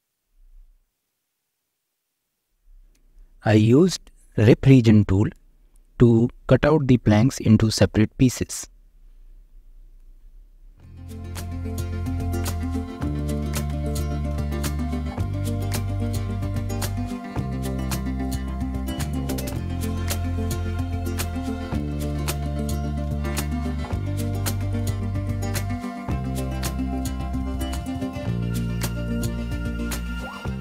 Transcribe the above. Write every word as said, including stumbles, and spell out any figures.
I used rip region tool to cut out the planks into separate pieces.